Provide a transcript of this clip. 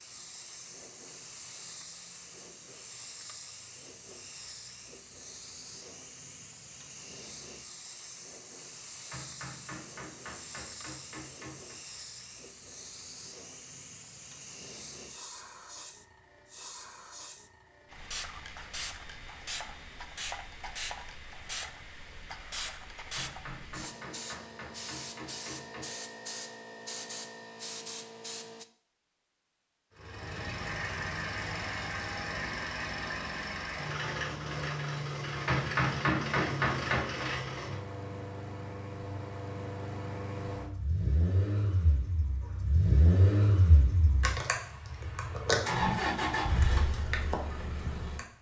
(no speech)